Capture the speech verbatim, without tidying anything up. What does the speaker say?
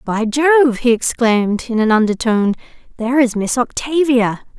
"By Jove!" he exclaimed in an undertone, "there is Miss Octavia!